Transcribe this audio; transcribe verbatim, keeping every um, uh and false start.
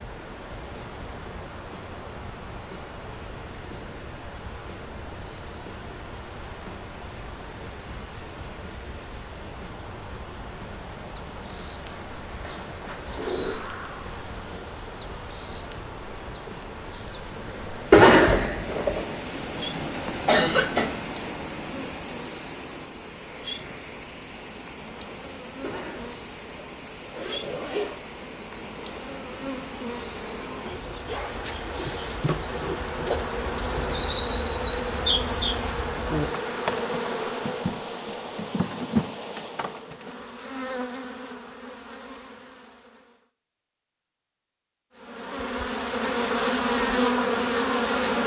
(no speech)